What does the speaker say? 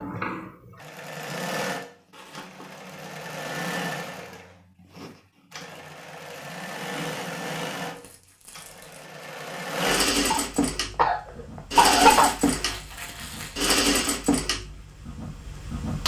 (no speech)